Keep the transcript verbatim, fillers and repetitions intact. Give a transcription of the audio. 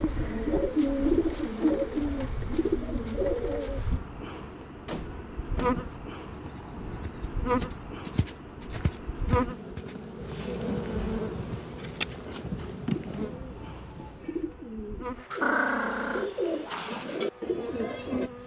(no speech)